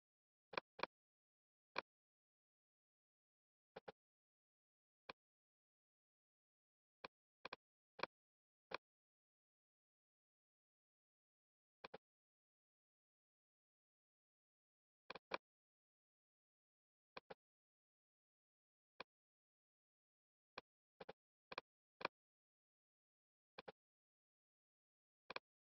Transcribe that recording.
(no speech)